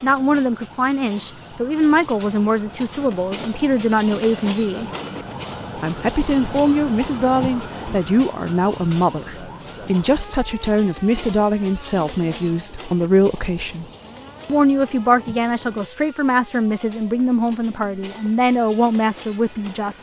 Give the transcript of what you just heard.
Not one of them could find Inch, though even Michael was in words of 2 syllables, and Peter did not know A from Z. I'm happy to inform you, Mrs. Darling, that you are now a mother, in just such a tone as Mr. Darling himself may have used on the real occasion. I warn you, if you bark again, I shall go straight for Master and Mrs. and bring them home from the party, and then it won't Master whip you just.